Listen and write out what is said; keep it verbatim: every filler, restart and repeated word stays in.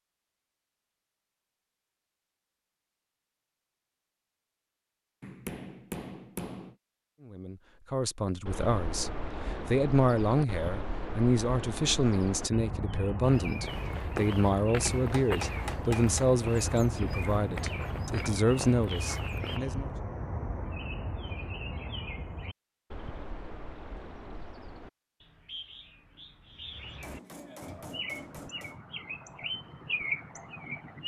Women corresponded with ours. They admire long hair and use artificial means to make it appear abundant. They admire also a beard, though themselves very scantily provided. It deserves notice.